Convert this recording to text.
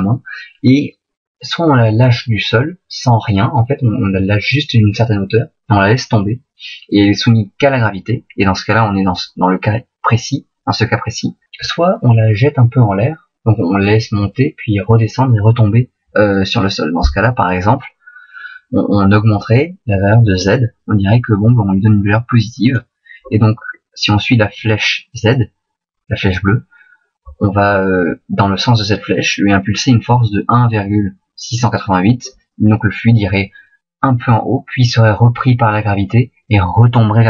et soit on la lâche du sol sans rien, en fait on la lâche juste d'une certaine hauteur, on la laisse tomber et elle est soumise qu'à la gravité, et dans ce cas là on est dans le cas précis, dans ce cas précis, soit on la jette un peu en l'air, donc on la laisse monter puis redescendre et retomber sur le sol. Dans ce cas là par exemple on augmenterait la valeur de Z, on dirait que bon on lui donne une valeur positive, et donc si on suit la flèche Z, la flèche bleue, on va dans le sens de cette flèche lui impulser une force de 1,688, donc le fluide irait un peu en haut, puis serait repris par la gravité et retomberait